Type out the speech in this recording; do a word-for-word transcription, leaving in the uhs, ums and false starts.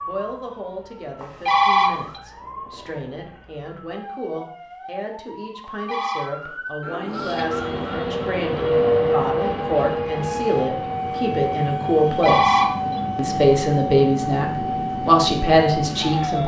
Boil the whole together fifteen minutes. Strain it, and, when cool, add to each pint of syrup a wineglass of French brandy. Bottle, cork, and seal it. Keep it in a cool place. His face in the baby's neck, while she patted his cheeks and